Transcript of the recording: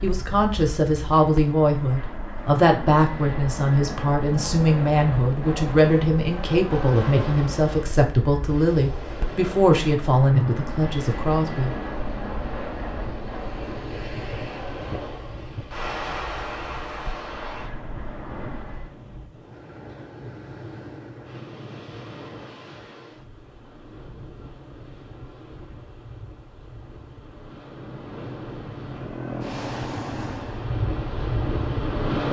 He was conscious of his hobbly boyhood, of that backwardness on his part in assuming manhood which had rendered him incapable of making himself acceptable to Lily before she had fallen into the clutches of Crosby.